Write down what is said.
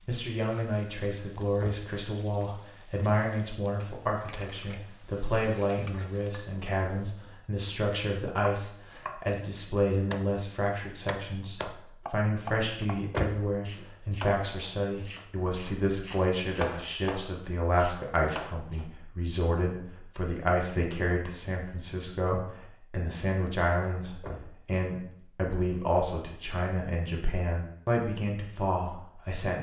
Mr. Young and I traced the glorious crystal wall, admiring its wonderful architecture, the play of light in the rifts and caverns, and the structure of the ice as displayed in the less fractured sections. Finding fresh beauty everywhere and facts for study. It was to this glacier that the ships of the Alaska Ice Company resorted for the ice they carried to San Francisco and the Sandwich Islands, and I believe also to China and Japan. Light began to fall. I sat